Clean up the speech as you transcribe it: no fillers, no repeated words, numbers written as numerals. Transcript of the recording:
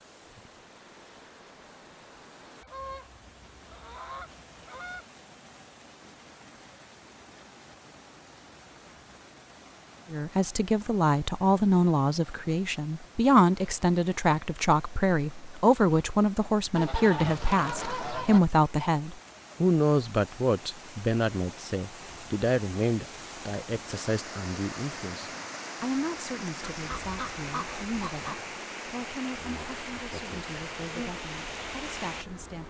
As to give the lie to all the known laws of creation. Beyond extended a tract of chalk prairie, over which one of the horsemen appeared to have passed, him without the head. Who knows but what Bernard might say, did I remain I exercised undue influence? I am not certain as to the exact year, you know that, but I can with unquestionable certainty refer the document, had a statue stamped